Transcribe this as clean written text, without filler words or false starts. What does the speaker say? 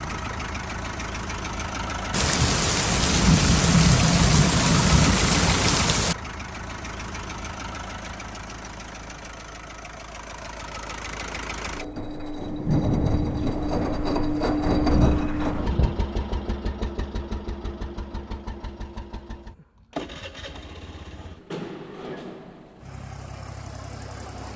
(no speech)